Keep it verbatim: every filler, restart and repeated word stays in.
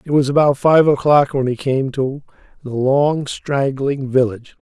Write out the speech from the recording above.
It was about five o'clock when he came to the long, straggling village.